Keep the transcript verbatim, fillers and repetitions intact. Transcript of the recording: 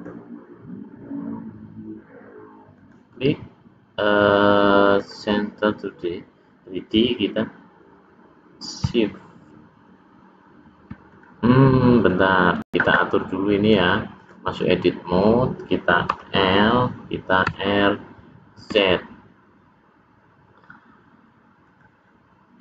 Klik uh, center to D, D kita shift. Hmm, bentar, kita atur dulu ini ya. Masuk edit mode, kita L, kita R, Z.